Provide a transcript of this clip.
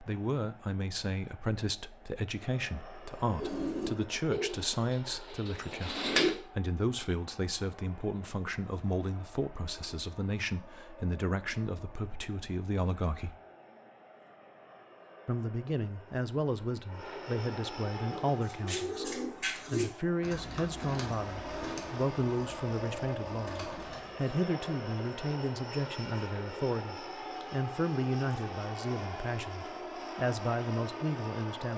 They were, I may say, apprenticed to education, to art, to the church, to science, to literature, and in those fields they served the important function of molding the thought processes of the nation in the direction of the perpetuity of the oligarchy. From the beginning, as well as wisdom, they had displayed in all their counsels, and the furious, headstrong body, broken loose from the restraint of law, had hitherto been retained in subjection under their authority, and firmly united by zeal and passion, as by the most legal and established